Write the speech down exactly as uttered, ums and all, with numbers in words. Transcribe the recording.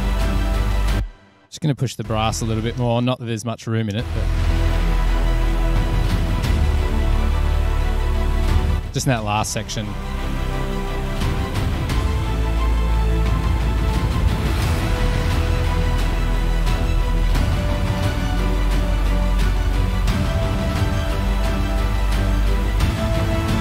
Just going to push the brass a little bit more. Not that there's much room in it, but just in that last section.